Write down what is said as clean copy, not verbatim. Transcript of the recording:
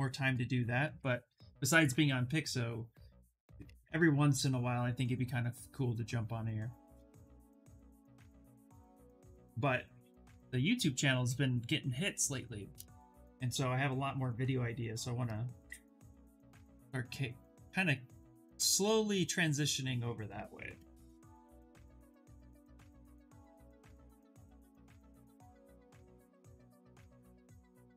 more time to do that. But besides being on Pixo, every once in a while, I think it'd be kind of cool to jump on here. But the YouTube channel has been getting hits lately, and so I have a lot more video ideas. So I want to start kind of slowly transitioning over that way.